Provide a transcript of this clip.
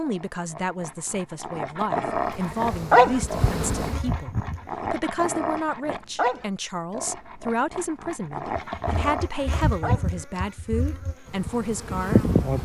only because that was the safest way of life, involving the least offense to the people, but because they were not rich, and Charles, throughout his imprisonment, had to pay heavily for his bad food and for his guard